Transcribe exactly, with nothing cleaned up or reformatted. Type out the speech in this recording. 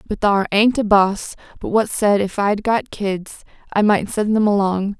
But thar ain't a boss but what said if I'd got kids, I might send them along,